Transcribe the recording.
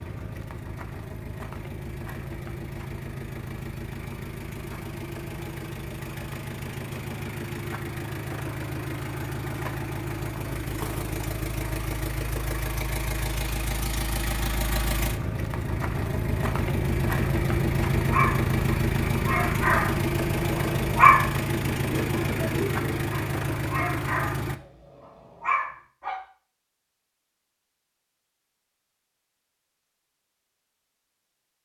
(no speech)